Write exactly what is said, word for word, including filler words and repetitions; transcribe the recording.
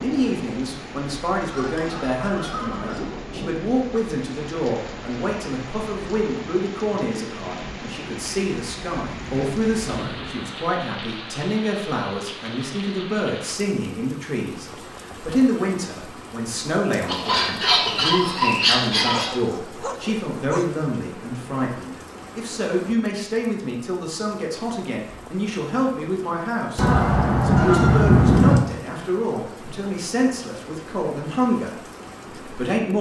In the evenings, when the spiders were going to their homes for the night, she would walk with them to the door and wait till a puff of wind blew the corn ears apart and she could see the sky. All through the summer, she was quite happy tending her flowers and listening to the birds singing in the trees. But in the winter, when snow lay on the ground, and wolves came carrying the back door, she felt very lonely and frightened. If so, you may stay with me till the sun gets hot again, and you shall help me with my house. Suppose the bird was not dead after all, and only senseless with cold and hunger. But ain't more